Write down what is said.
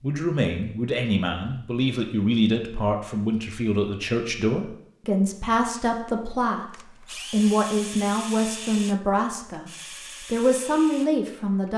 Would you remain, would any man, believe that you really did part from Winterfield at the church door? Passed up the Platte, in what is now western Nebraska. There was some relief from the